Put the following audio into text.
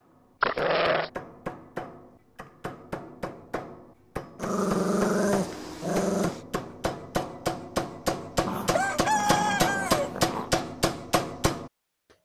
(no speech)